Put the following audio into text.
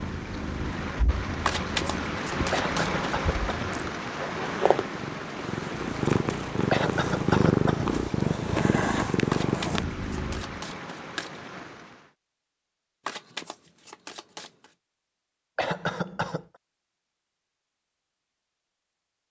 (no speech)